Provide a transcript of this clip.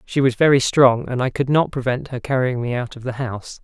She was very strong, and I could not prevent her carrying me out of the house.